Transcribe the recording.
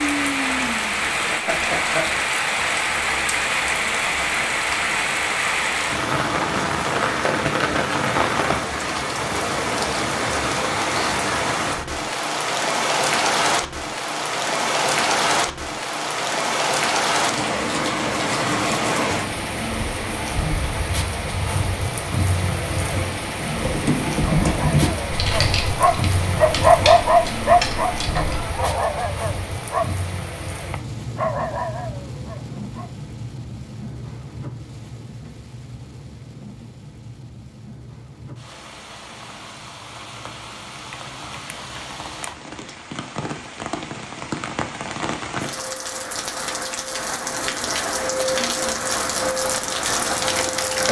(no speech)